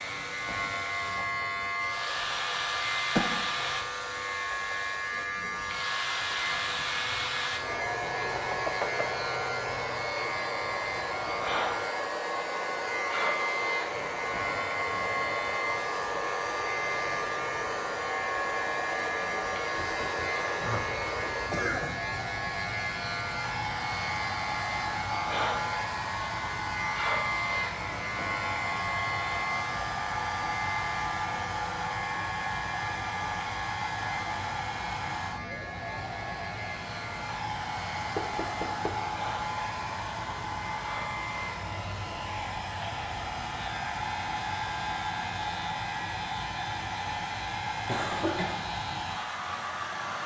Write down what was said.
(no speech)